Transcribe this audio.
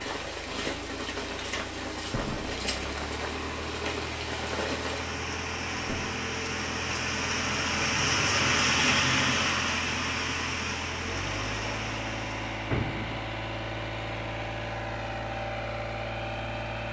(no speech)